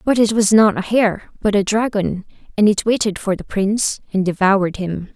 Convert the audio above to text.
But it was not a hare, but a dragon, and it waited for the prince and devoured him.